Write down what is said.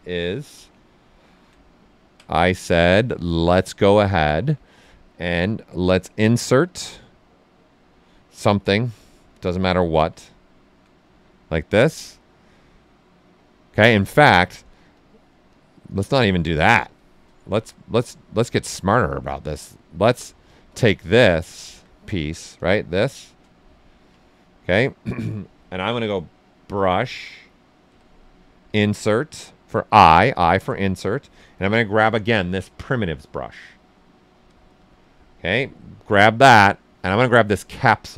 is I said, let's go ahead and let's insert something. Doesn't matter what. Like this. Okay, in fact, let's not even do that. Let's get smarter about this. Let's take this piece, right? This. Okay. And I'm going to go brush, insert for I for insert. And I'm going to grab again this primitives brush. Okay. Grab that. And I'm going to grab this capsule.